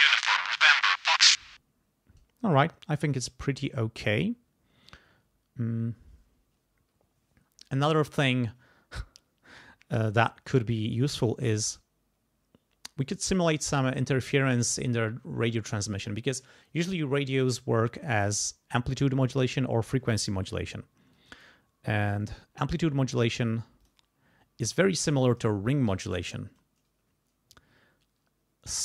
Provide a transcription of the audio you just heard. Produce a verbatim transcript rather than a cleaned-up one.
All right, I think it's pretty okay. Mm. Another thing uh, that could be useful is we could simulate some interference in the radio transmission, because usually radios work as amplitude modulation or frequency modulation. And amplitude modulation is very similar to ring modulation.